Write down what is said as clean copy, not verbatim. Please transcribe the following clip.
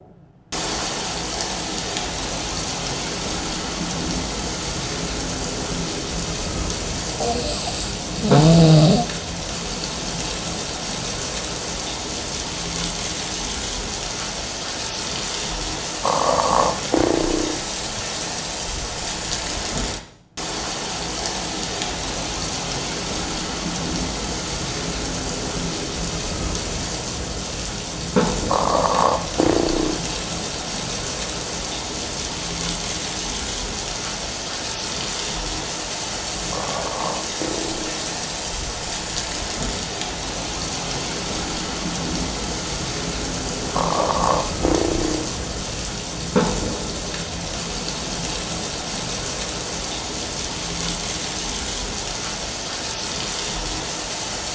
(no speech)